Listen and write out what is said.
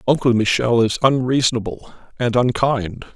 Uncle Michel is unreasonable and unkind.